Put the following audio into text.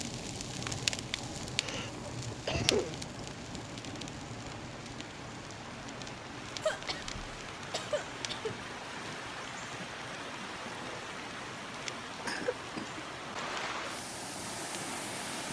(no speech)